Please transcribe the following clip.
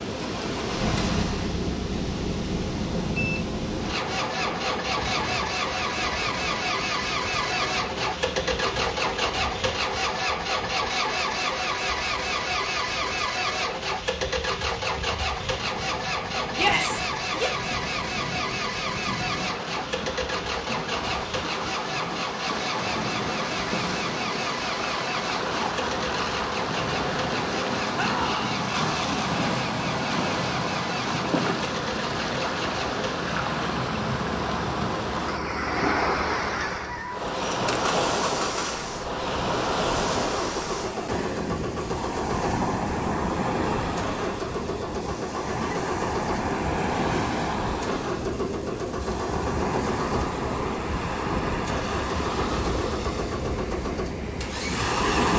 Yes!